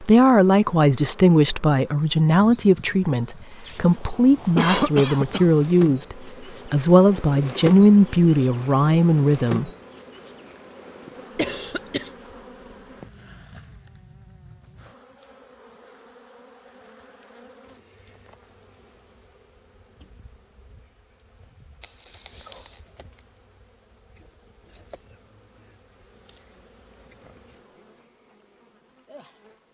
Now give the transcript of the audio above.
They are likewise distinguished by originality of treatment, complete mastery of the material used, as well as by genuine beauty of rhyme and rhythm.